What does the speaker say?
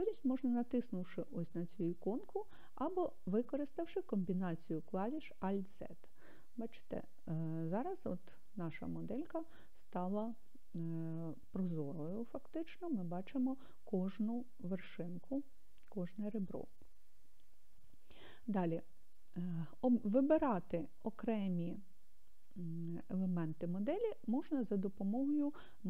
Скорість можна натиснувши ось на цю іконку або використавши комбінацію клавіш Alt-Z. Бачите, зараз от наша моделька стала прозорою фактично, ми бачимо кожну вершинку, кожне ребро. Далі, вибирати окремі елементи моделі можна за допомогою